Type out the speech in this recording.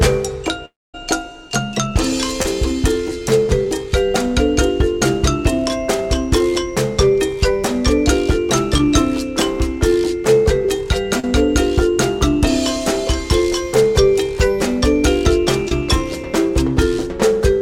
(no speech)